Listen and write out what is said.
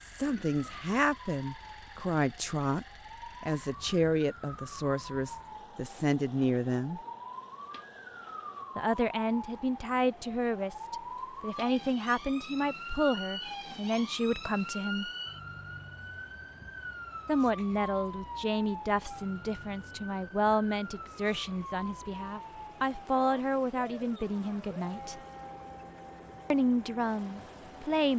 "Something's happened!" cried Trot, as the chariot of the Sorceress descended near them. The other end had been tied to her wrist, that if anything happened he might pull her, and then she would come to him. Somewhat nettled with Jamie Duff's indifference to my well-meant exertions on his behalf, I followed her without even bidding him good night. "Turning drum, play,